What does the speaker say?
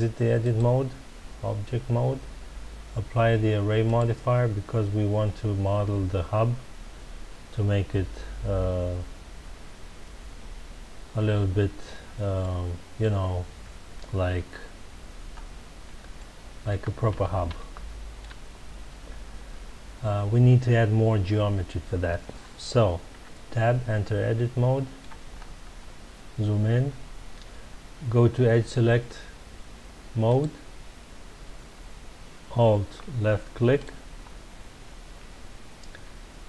Visit the edit mode, object mode, apply the array modifier because we want to model the hub to make it a little bit you know, like a proper hub. We need to add more geometry for that. So tab, enter edit mode, zoom in, go to edge select mode, alt left click,